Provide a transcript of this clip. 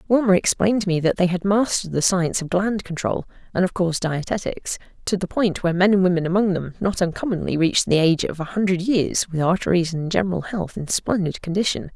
Wilmer explained to me that they had mastered the science of gland control, and of course dietetics, to the point where men and women among them not uncommonly reached the age of 100 years with arteries and general health in splendid condition.